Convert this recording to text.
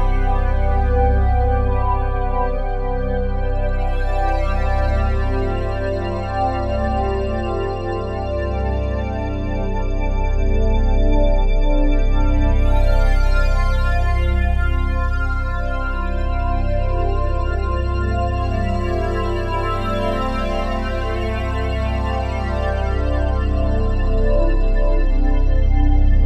(no speech)